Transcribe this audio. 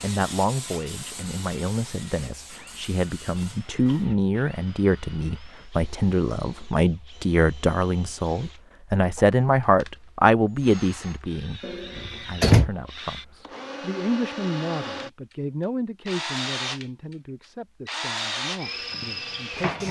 In that long voyage, and in my illness at Venice, she had become too near and dear to me, my tender love, my dear darling soul, and I said in my heart, I will be a decent being. I will turn out trumps. The Englishman nodded, but gave no indication whether he intended to accept this challenge or not.